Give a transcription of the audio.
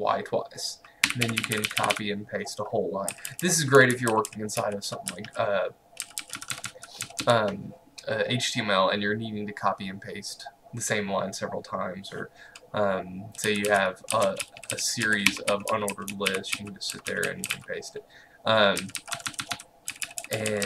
Y twice. And then you can copy and paste a whole line. This is great if you're working inside of something like HTML and you're needing to copy and paste the same line several times, or say you have a series of unordered lists, you can just sit there and paste it. And